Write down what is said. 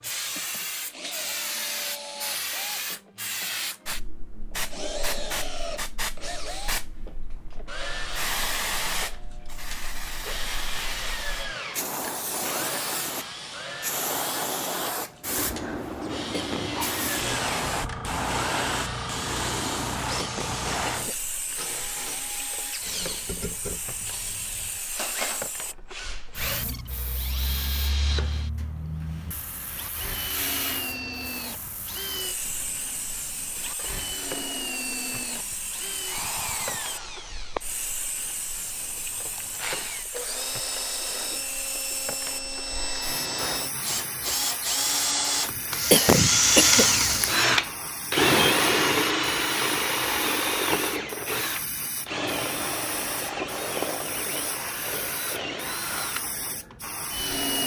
(no speech)